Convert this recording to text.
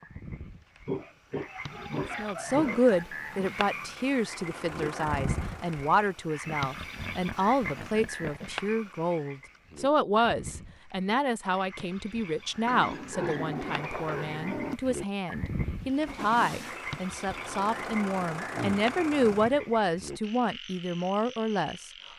It smelled so good that it brought tears to the fiddler's eyes and water to his mouth, and all the plates were of pure gold. So it was, and that is how I came to be rich now, said the one-time poor man. To his hand, he lived high and slept soft and warm, and never knew what it was to want either more or less,